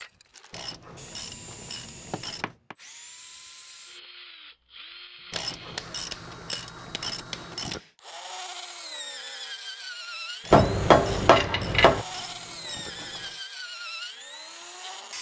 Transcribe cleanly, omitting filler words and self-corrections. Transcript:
(no speech)